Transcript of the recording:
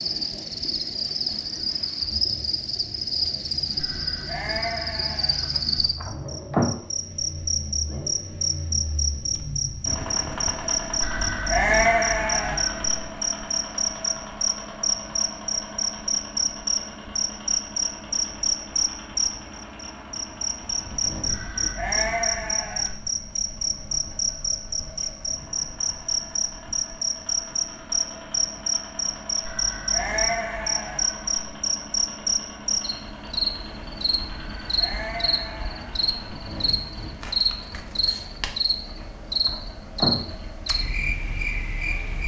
(no speech)